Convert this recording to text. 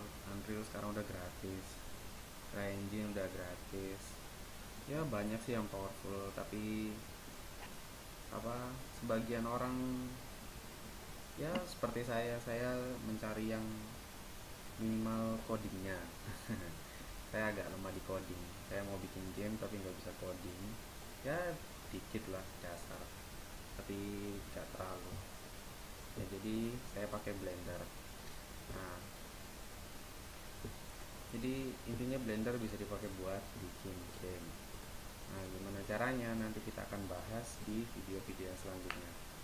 Unreal sekarang udah gratis, CryEngine udah gratis. Ya banyak sih yang powerful, tapi sebagian orang ya seperti saya mencari yang minimal codingnya. Saya agak lemah di coding. Saya mau bikin game tapi nggak bisa coding. Ya dikit lah dasar, tapi nggak terlalu. Ya, jadi saya pakai Blender. Nah, jadi intinya Blender bisa dipakai buat bikin game. Nah, gimana caranya nanti kita akan bahas di video-video selanjutnya.